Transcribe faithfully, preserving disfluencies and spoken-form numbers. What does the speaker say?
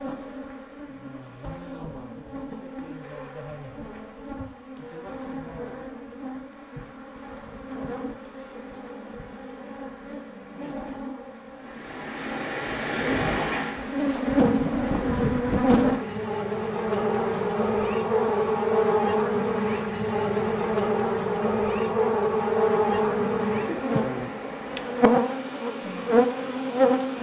No, no me lo mandes. Dile que ya, ya es añejo. Ese WhatsApp no. ¿Viste?